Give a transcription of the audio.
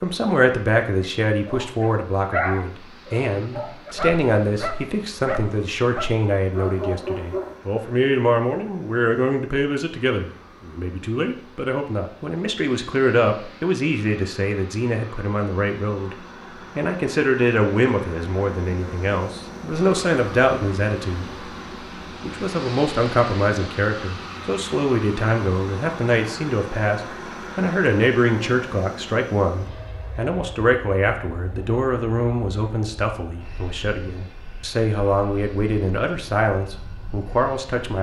From somewhere at the back of the shed he pushed forward a block of wood, and, standing on this, he fixed something to the short chain I had noted yesterday. Call for me tomorrow morning. We're going to pay a visit together. Maybe too late, but I hope not. When the mystery was cleared up, it was easy to say that Zena had put him on the right road, and I considered it a whim of his more than anything else. There was no sign of doubt in his attitude, which was of a most uncompromising character. So slowly did time go that half the night seemed to have passed when I heard a neighboring church clock strike 1, and almost directly afterward the door of the room was opened stealthily and was shut again. Say how long we had waited in utter silence when Quarles touched my